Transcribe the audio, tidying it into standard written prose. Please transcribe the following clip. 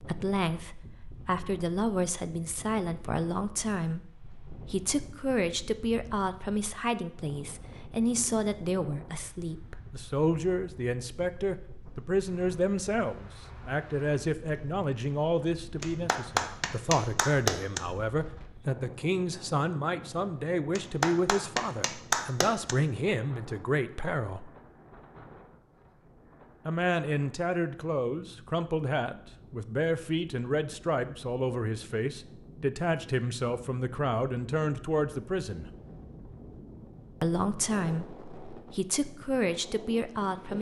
At length, after the lovers had been silent for a long time, he took courage to peer out from his hiding place, and he saw that they were asleep. The soldiers, the inspector, the prisoners themselves acted as if acknowledging all this to be necessary. The thought occurred to him, however, that the king's son might some day wish to be with his father, and thus bring him into great peril. A man in tattered clothes, crumpled hat, with bare feet and red stripes all over his face, detached himself from the crowd and turned towards the prison. A long time, he took courage to peer out from